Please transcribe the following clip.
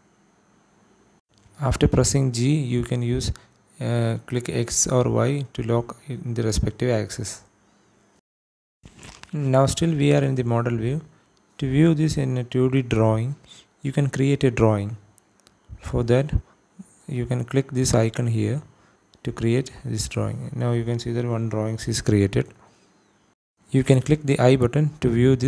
After pressing G, you can use click X or Y to lock in the respective axis. Now still we are in the model view. To view this in a 2D drawing, you can create a drawing. For that, you can click this icon here to create this drawing. Now you can see that one drawing is created. You can click the I button to view this